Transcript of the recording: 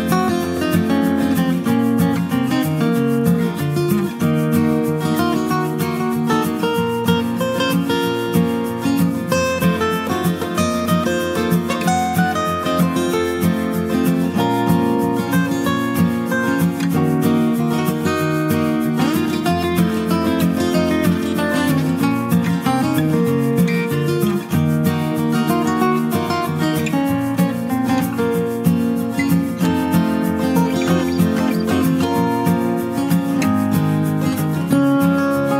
(no speech)